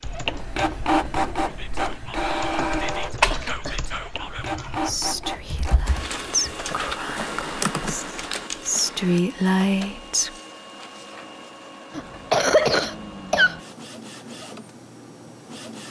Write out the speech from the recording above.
Streetlight.